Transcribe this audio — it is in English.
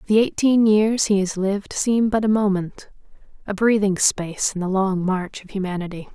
The 18 years he has lived seem but a moment, a breathing space in the long march of humanity.